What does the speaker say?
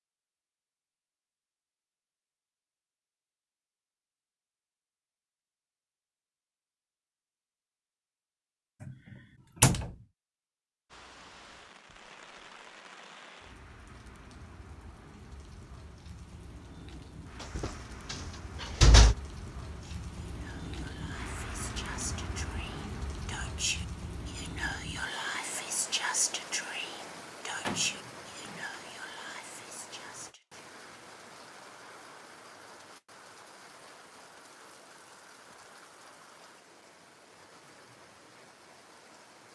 (no speech)